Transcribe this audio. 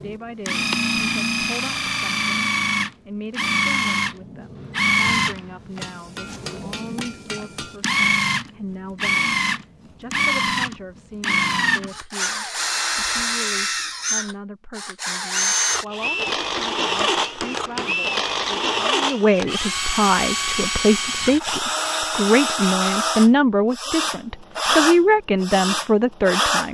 Day by day, he just pulled up something and made experiments with them, conjuring up now this long 4% and now that, just for the pleasure of seeing them as they appear. But he really had another purpose in view. While all this was happening, Prince Rattleboy was flying away with his prize to a place of safety. Great annoyance, the number was different, so he reckoned them for the 3rd time.